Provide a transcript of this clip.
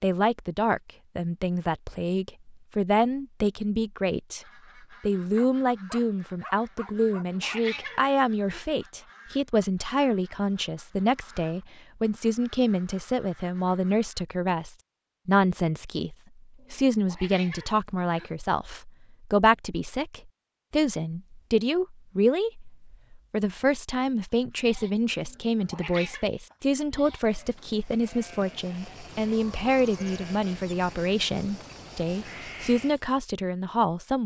They like the dark, them things that plague, for then they can be great. They loom like doom from out the gloom and shriek, "I am your fate!" Keith was entirely conscious the next day when Susan came in to sit with him while the nurse took her rest. "Nonsense, Keith." Susan was beginning to talk more like herself. "Go back to be sick?" "Susan, did you? Really?" For the first time a faint trace of interest came into the boy's face. Susan told first of Keith and his misfortune, and the imperative need of money for the operation. Day, Susan accosted her in the hall somewhat